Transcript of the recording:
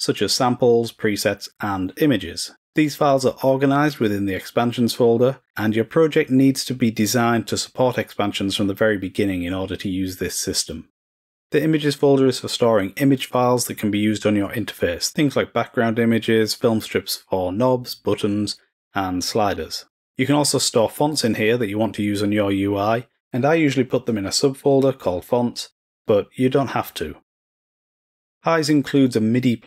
such as samples, presets, and images. These files are organized within the expansions folder, and your project needs to be designed to support expansions from the very beginning in order to use this system. The images folder is for storing image files that can be used on your interface, things like background images, film strips for knobs, buttons, and sliders. You can also store fonts in here that you want to use on your UI, and I usually put them in a subfolder called fonts, but you don't have to. Highs includes a MIDI